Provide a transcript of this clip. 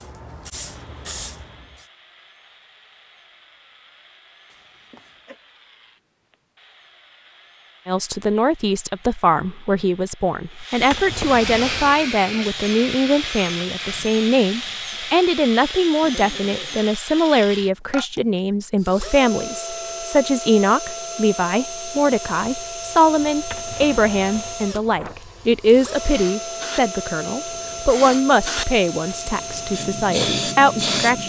Miles to the northeast of the farm where he was born. An effort to identify them with the New England family of the same name ended in nothing more definite than a similarity of Christian names in both families, such as Enoch, Levi, Mordecai, Solomon, Abraham, and the like. "It is a pity," said the colonel, "but one must pay one's tax to society." Out and scratch